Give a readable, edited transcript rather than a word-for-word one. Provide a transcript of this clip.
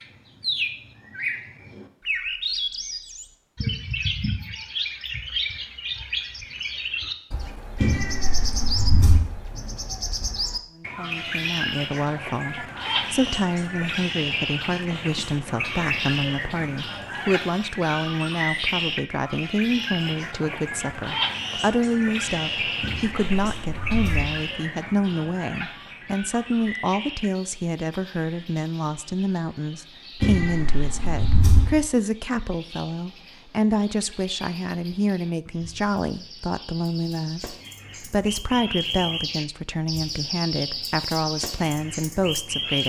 Came out near the waterfall. So tired and hungry that he hardly wished himself back among the party, who had lunched well and were now probably driving gaily homeward to a good supper. Utterly used up, he could not get home now if he had known the way, and suddenly all the tales he had ever heard of men lost in the mountains came into his head. Chris is a capital fellow, and I just wish I had him here to make things jolly, thought the lonely lad. But his pride rebelled against returning empty-handed after all his plans and boasts of great